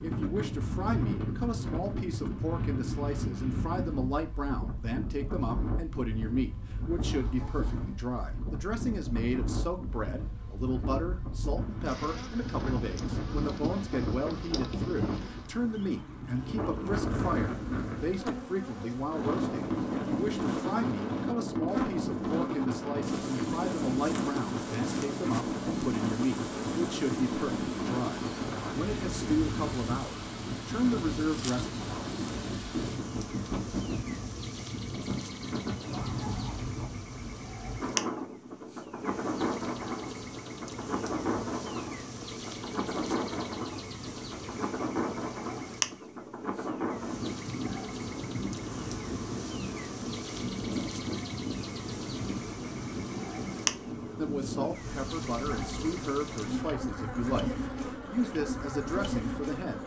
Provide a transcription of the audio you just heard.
If you wish to fry meat, cut a small piece of pork into slices and fry them a light brown, then take them up and put in your meat, which should be perfectly dry. The dressing is made of soaked bread, a little butter, salt and pepper, and a couple of eggs. When the bones get well heated through, turn the meat and keep a brisk fire. Baste it frequently while roasting. If you wish to fry meat, cut a small piece of pork into slices and fry them a light brown, then take them up and put in your meat, which should be perfectly dry. When it has stewed a couple of hours, turn the reserved dressing off. Them with salt, pepper, butter, and sweet herbs or spices if you like. Use this as a dressing for the hen.